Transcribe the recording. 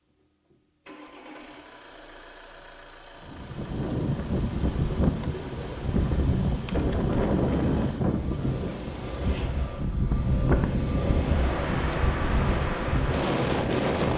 (no speech)